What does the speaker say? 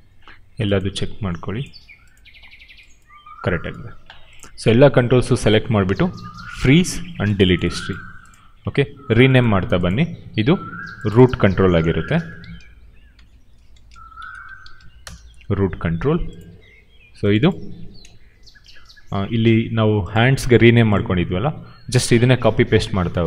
ಎಲ್ಲದು ಚೆಕ್ ಮಾಡ್ಕೊಳ್ಳಿ ಕರೆಕ್ಟಾಗಿದೆ. ಸೊ ಎಲ್ಲ ಕಂಟ್ರೋಲ್ಸು ಸೆಲೆಕ್ಟ್ ಮಾಡಿಬಿಟ್ಟು freeze and delete history. Okay, rename ಮಾಡ್ತಾ ಬನ್ನಿ. ಇದು ರೂಟ್ ಕಂಟ್ರೋಲ್ ಆಗಿರುತ್ತೆ. Root control. ಸೊ ಇದು ಇಲ್ಲಿ ನಾವು ಹ್ಯಾಂಡ್ಸ್ಗೆ ರೀನೇಮ್ ಮಾಡ್ಕೊಂಡಿದ್ವಲ್ಲ, ಜಸ್ಟ್ ಇದನ್ನೇ ಕಾಪಿ ಪೇಸ್ಟ್ ಮಾಡ್ತಾ